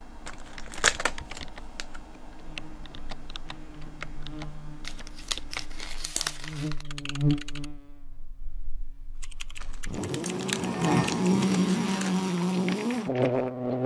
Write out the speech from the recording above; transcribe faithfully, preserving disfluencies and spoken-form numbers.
(no speech)